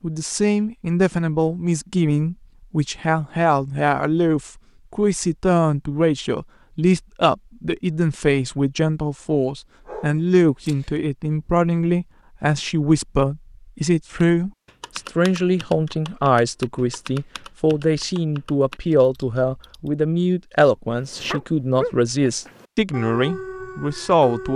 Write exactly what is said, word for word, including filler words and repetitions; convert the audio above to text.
with the same indefinable misgiving which had held her aloof, crazy turn to Rachel, lifted up the hidden face with gentle force and looked into it imploringly as she whispered, "Is it true?" Strangely haunting eyes to Christie, for they seemed to appeal to her with a mute eloquence she could not resist. Signory, resolved to